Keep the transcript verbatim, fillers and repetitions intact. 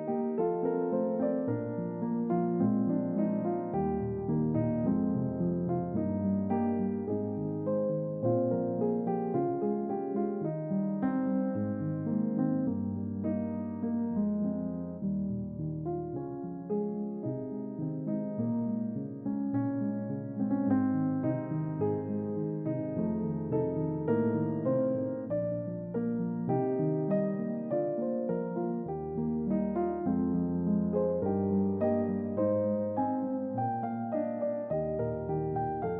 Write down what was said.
(no speech)